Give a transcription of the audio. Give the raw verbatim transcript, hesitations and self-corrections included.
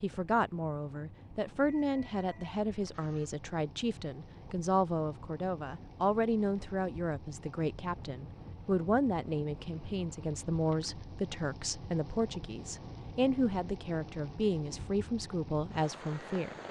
He forgot, moreover, that Ferdinand had at the head of his armies a tried chieftain, Gonzalvo of Cordova, already known throughout Europe as the Great Captain, who had won that name in campaigns against the Moors, the Turks, and the Portuguese, and who had the character of being as free from scruple as from fear.